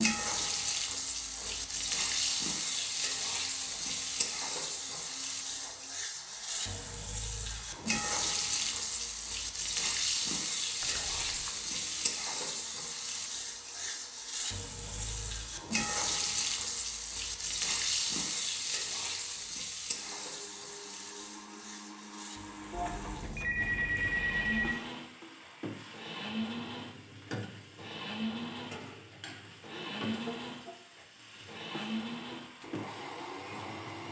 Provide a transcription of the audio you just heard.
(no speech)